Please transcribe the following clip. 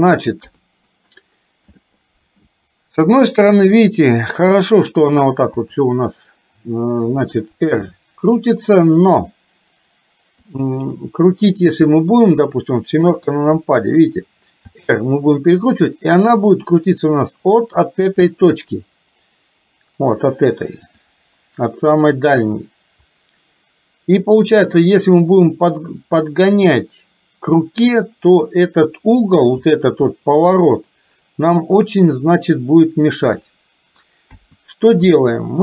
Значит, с одной стороны, видите, хорошо, что она вот так вот все у нас, значит, R крутится, но крутить, если мы будем, допустим, семерка на нампаде, видите, R мы будем перекручивать, и она будет крутиться у нас от этой точки. Вот, от самой дальней. И получается, если мы будем подгонять к руке, то этот угол, вот этот вот поворот, нам очень, значит, будет мешать. Что делаем?